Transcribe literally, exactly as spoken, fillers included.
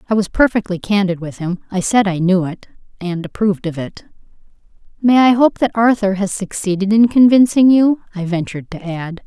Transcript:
I was perfectly candid with him. I said I knew it, and approved of it. "May I hope that Arthur has succeeded in convincing you?" I ventured to add.